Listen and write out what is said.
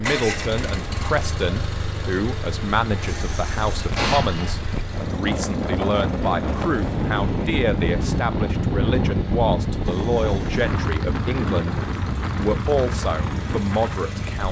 Middleton and Preston, who, as managers of the House of Commons, had recently learned by proof how dear the established religion was to the loyal gentry of England, were also the moderate counsellors.